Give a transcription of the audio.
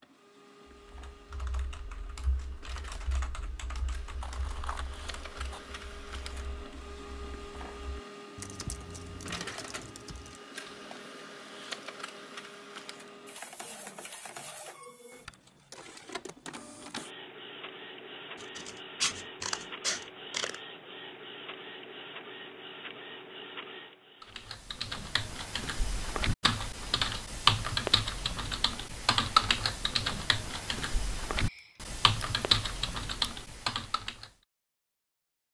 (no speech)